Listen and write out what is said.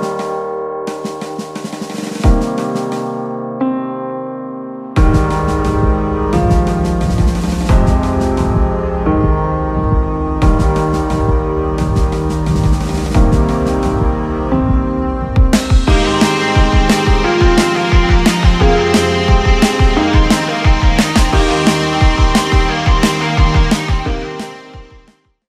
(no speech)